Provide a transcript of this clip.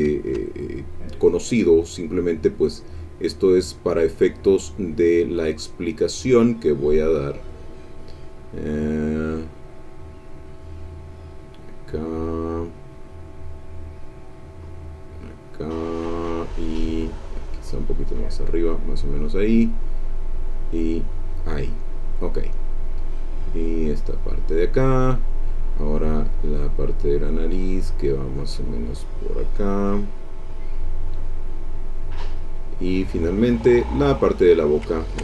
conocido. Simplemente pues esto es para efectos de la explicación que voy a dar. Acá y quizá un poquito más arriba, más o menos ahí y ahí. Ok, y esta parte de acá. Ahora la parte de la nariz que va más o menos por acá. Y finalmente la parte de la boca.